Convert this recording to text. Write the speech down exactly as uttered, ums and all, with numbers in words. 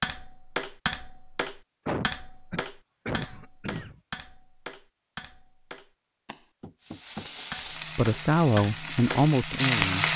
But a sallow, and almost airy